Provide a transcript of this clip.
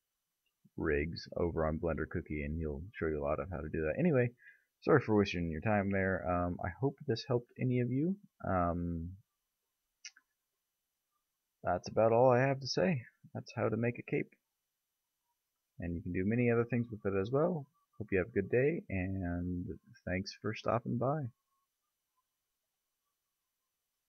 rigs over on Blender Cookie, and he'll show you a lot of how to do that. Anyway, sorry for wasting your time there. I hope this helped any of you. That's about all I have to say. That's how to make a cape. And you can do many other things with it as well. Hope you have a good day, and thanks for stopping by.